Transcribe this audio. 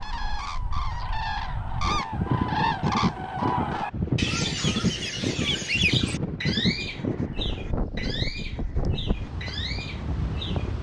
(no speech)